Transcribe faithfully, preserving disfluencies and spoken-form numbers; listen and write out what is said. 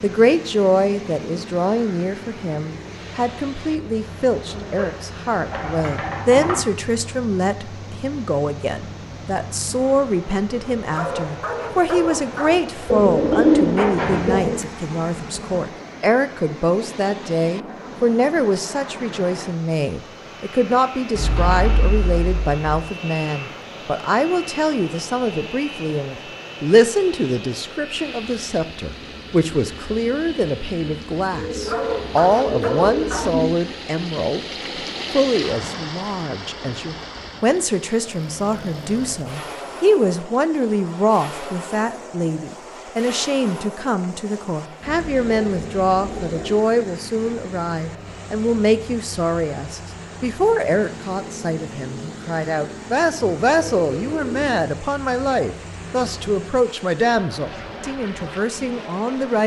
The great joy that is drawing near for him had completely filched Eric's heart away. Then Sir Tristram let him go again, that sore repented him after, for he was a great foe unto many good knights of King Arthur's court. Eric could boast that day, for never was such rejoicing made. It could not be described or related by mouth of man, but I will tell you the sum of it briefly and listen to the description of the scepter, which was clearer than a pane of glass, all of one solid emerald, fully as large as your... When Sir Tristram saw her do so, he was wonderly wroth with that lady, and ashamed to come to the court. Have your men withdraw, for the joy will soon arrive, and will make you sorry asked. Before Eric caught sight of him, he cried out, Vassal, vassal, you are mad, upon my life, thus to approach my damsel. And traversing on the right